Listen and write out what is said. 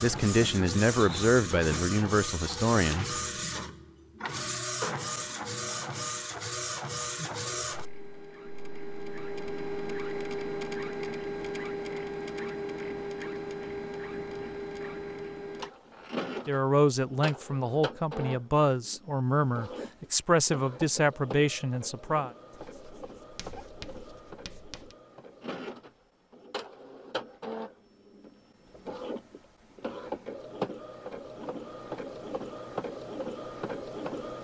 This condition is never observed by the universal historian. There arose at length from the whole company a buzz, or murmur, expressive of disapprobation and surprise.